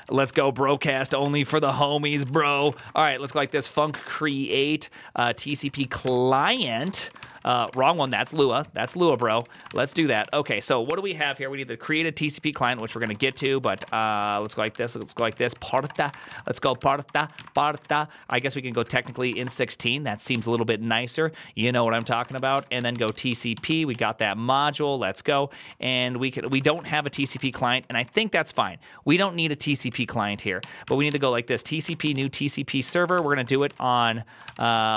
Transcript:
Let's go, broadcast only for the homies, bro. All right, let's go like this. Funk create TCP client. Wrong one. That's Lua. That's Lua, bro. Let's do that. Okay, so what do we have here? We need to create a TCP client, which we're going to get to, but let's go like this. Let's go like this. Porta. Let's go porta. I guess we can go technically in 16. That seems a little bit nicer. You know what I'm talking about. And then go TCP. We got that module. Let's go. And we don't have a TCP client, and I think that's fine. We don't need a TCP client here, but we need to go like this. TCP new TCP server. We're going to do it on